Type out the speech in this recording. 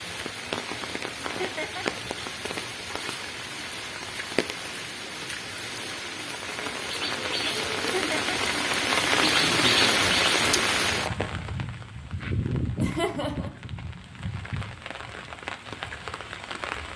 (no speech)